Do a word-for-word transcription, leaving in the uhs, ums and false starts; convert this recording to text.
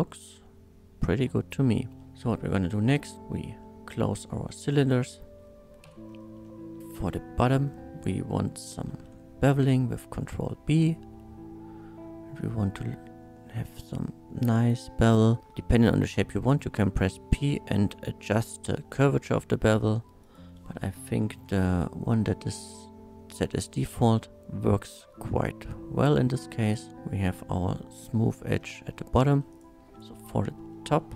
Looks pretty good to me. So what we're gonna do next, we close our cylinders. For the bottom, we want some beveling with control B. We want to have some nice bevel. Depending on the shape you want, you can press P and adjust the curvature of the bevel. But I think the one that is set as default works quite well in this case. We have our smooth edge at the bottom. So for the top,